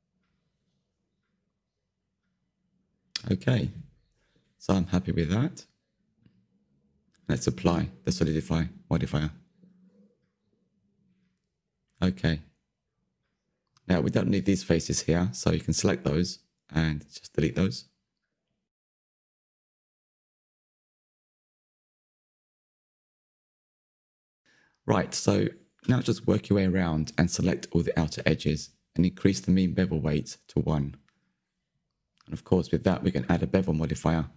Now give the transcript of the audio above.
Okay, so I'm happy with that. Let's apply the solidify modifier. Okay. Now we don't need these faces here, so you can select those and just delete those. Right, so now just work your way around and select all the outer edges and increase the mean bevel weight to 1. And of course with that we can add a bevel modifier